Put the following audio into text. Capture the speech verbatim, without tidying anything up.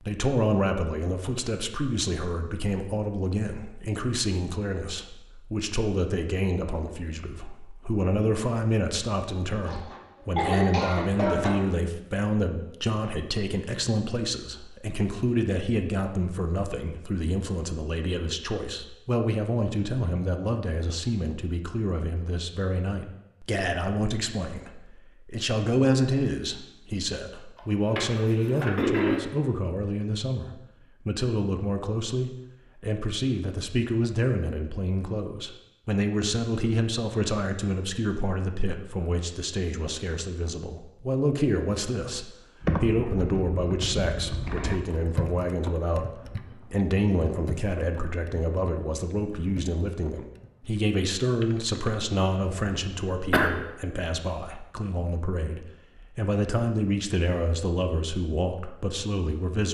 They tore on rapidly, and the footsteps previously heard became audible again, increasing in clearness, which told that they gained upon the fugitive, who in another five minutes stopped in turn. When Anne and Bob entered the theater, they found that John had taken excellent places and concluded that he had got them for nothing through the influence of the lady of his choice. Well, we have only to tell him that Loveday is a seaman to be clear of him this very night. Gad, I won't explain. It shall go as it is, he said. We walked slowly together towards Overcombe early in the summer. Matilda looked more closely and perceived that the speaker was Derriman in plain clothes. When they were settled, he himself retired to an obscure part of the pit from which the stage was scarcely visible. Why, look here, what's this? He had opened the door by which sacks were taken in from wagons without, and dangling from the cathead projecting above it was the rope used in lifting them. He gave a stern, suppressed nod of friendship to our people and passed by, clear along the parade. And by the time they reached the Narrows, the lovers who walked but slowly were visible.